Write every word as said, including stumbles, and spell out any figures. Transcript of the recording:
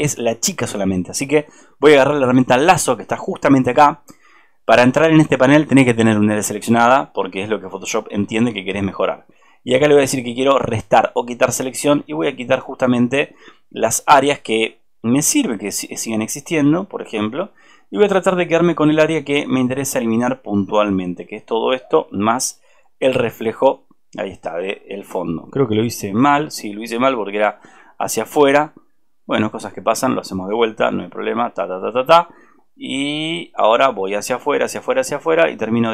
es la chica solamente. Así que voy a agarrar la herramienta lazo que está justamente acá. Para entrar en este panel tenés que tener una L seleccionada porque es lo que Photoshop entiende que querés mejorar. Y acá le voy a decir que quiero restar o quitar selección y voy a quitar justamente las áreas que me sirve que sigan existiendo, por ejemplo. Y voy a tratar de quedarme con el área que me interesa eliminar puntualmente, que es todo esto más el reflejo, ahí está, del fondo. Creo que lo hice mal, sí, lo hice mal porque era hacia afuera. Bueno, cosas que pasan, lo hacemos de vuelta, no hay problema, ta, ta, ta, ta, ta. Y ahora voy hacia afuera, hacia afuera, hacia afuera y termino de